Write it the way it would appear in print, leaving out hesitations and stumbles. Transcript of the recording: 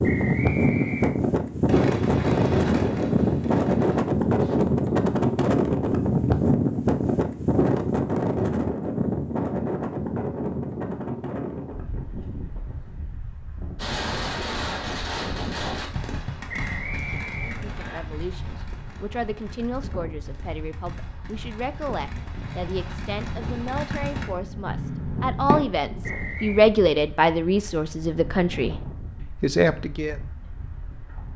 Revolutions, which are the continual scourges of petty republic, we should recollect that the extent of the military force must, at all events, be regulated by the resources of the country. It's apt to get